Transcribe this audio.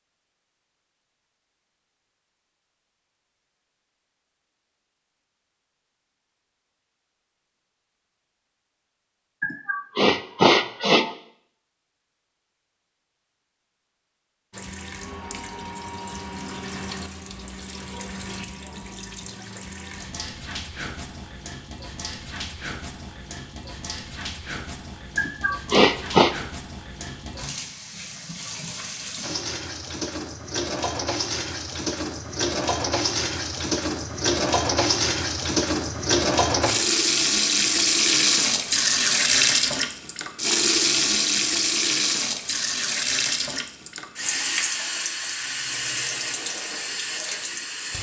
(no speech)